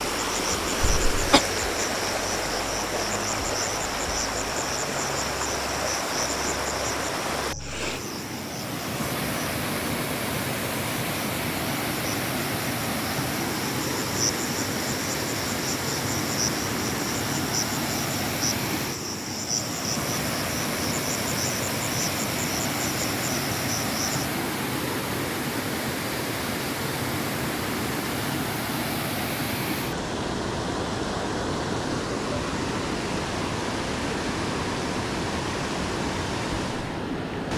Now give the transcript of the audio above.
(no speech)